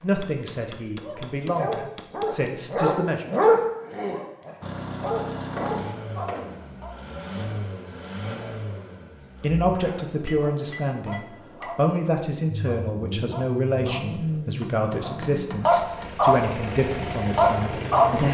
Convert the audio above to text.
Nothing, said he, can be longer, since 'tis the measure. In an object of the pure understanding, only that is internal which has no relation, as regards its existence, to anything different from itself.